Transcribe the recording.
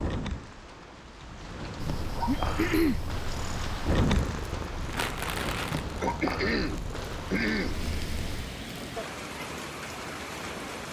(no speech)